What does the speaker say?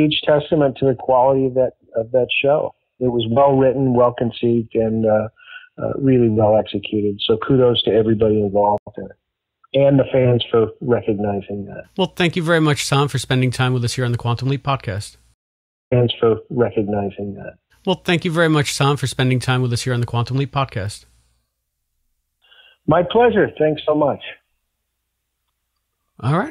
huge testament to the quality of that show. It was well written, well conceived, and really well executed. So kudos to everybody involved in it, and the fans for recognizing that. Well, thank you very much, Tom, for spending time with us here on the Quantum Leap podcast. Fans for recognizing that. Well, thank you very much, Tom, for spending time with us here on the Quantum Leap podcast. My pleasure. Thanks so much. All right.